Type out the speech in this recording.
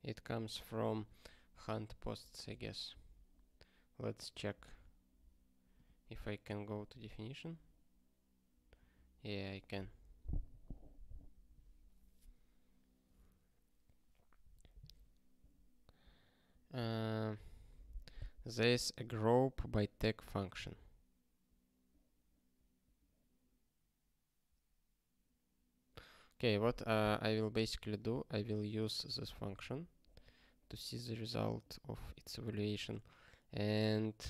It comes from hunt posts, I guess. Let's check if I can go to definition. Yeah, I can. There's a group by tag function. Okay, what I will basically do, I will use this function to see the result of its evaluation, and